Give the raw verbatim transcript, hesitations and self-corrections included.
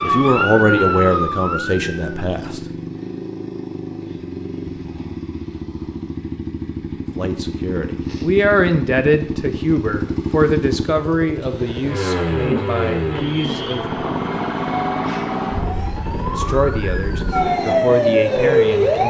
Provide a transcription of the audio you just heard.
if you are already aware of the conversation that passed, flight security. We are indebted to Huber for the discovery of the use made by Pease of destroy the others before the Aparian